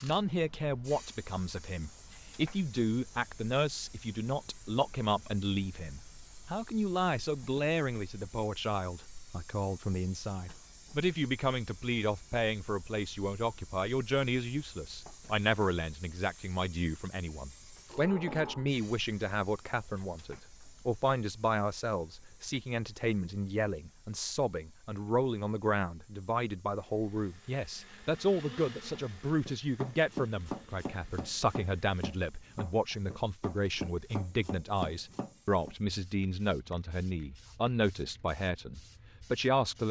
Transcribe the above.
None here care what becomes of him. If you do, act the nurse. If you do not, lock him up and leave him." "How can you lie so glaringly to the poor child?" I called from the inside. "But if you be coming to plead off paying for a place you won't occupy, your journey is useless. I never relent in exacting my due from anyone." "When would you catch me wishing to have what Catherine wanted? Or find us by ourselves, seeking entertainment and yelling, and sobbing, and rolling on the ground, divided by the whole room?" "Yes, that's all the good that such a brute as you could get from them," cried Catherine, sucking her damaged lip, and watching the conflagration with indignant eyes. Dropped Mrs. Dean's note onto her knee, unnoticed by Hareton, but she asked